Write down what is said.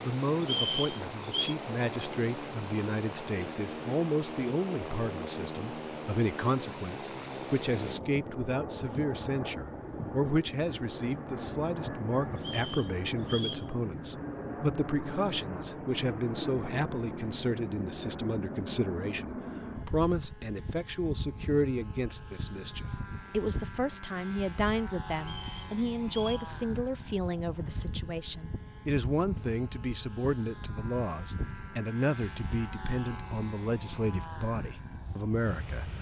The mode of appointment of the Chief Magistrate of the United States is almost the only pardon system, of any consequence, which has escaped without severe censure, or which has received the slightest mark of approbation from its opponents. But the precautions which have been so happily concerted in the system under consideration promise an effectual security against this mischief. It was the first time he had dined with them, and he enjoyed a singular feeling over the situation. It is one thing to be subordinate to the laws, and another to be dependent on the legislative body of America,